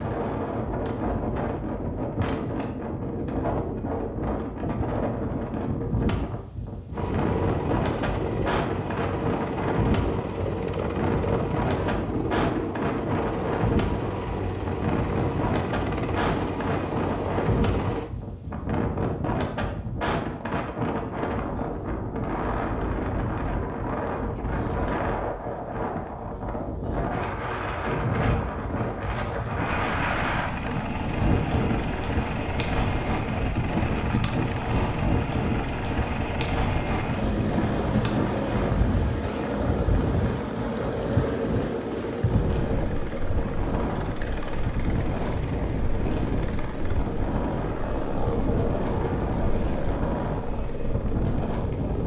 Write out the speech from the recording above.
(no speech)